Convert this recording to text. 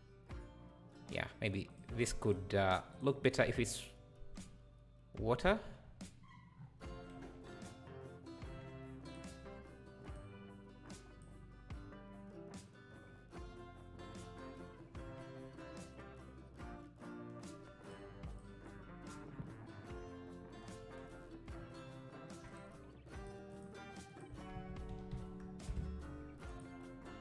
Yeah, maybe this could look better if it's water.